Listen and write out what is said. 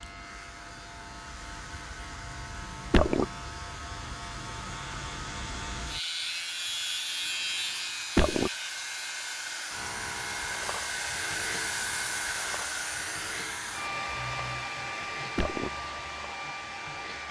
(no speech)